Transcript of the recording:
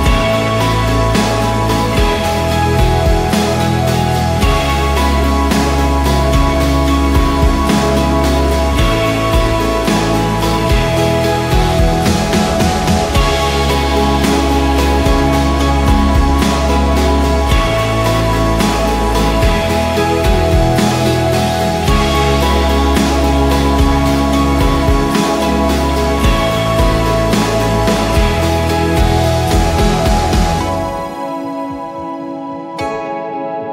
(no speech)